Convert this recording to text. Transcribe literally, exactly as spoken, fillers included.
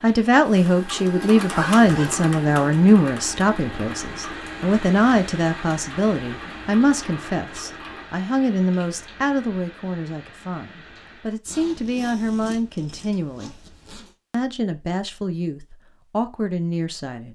I devoutly hoped she would leave it behind in some of our numerous stopping places, and with an eye to that possibility, I must confess, I hung it in the most out-of-the-way corners I could find, but it seemed to be on her mind continually. Imagine a bashful youth, awkward and nearsighted,